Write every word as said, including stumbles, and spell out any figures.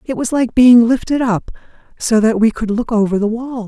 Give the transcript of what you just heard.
It was like being lifted up so that we could look over the wall.